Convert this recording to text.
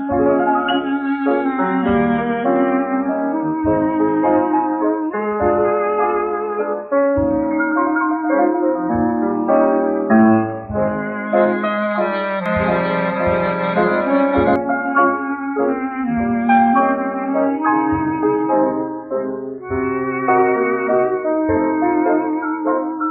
(no speech)